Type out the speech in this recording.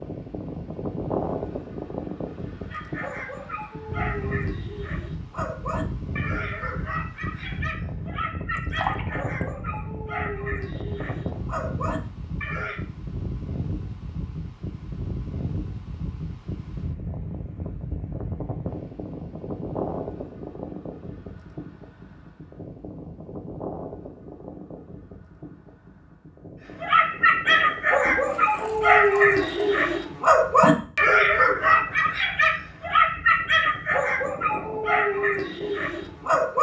(no speech)